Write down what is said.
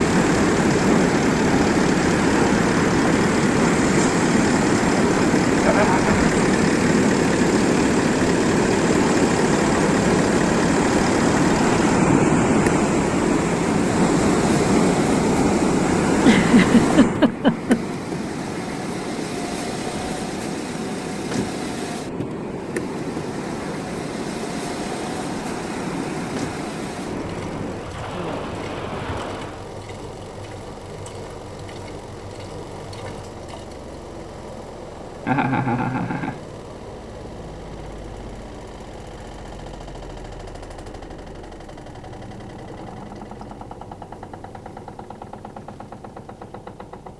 (no speech)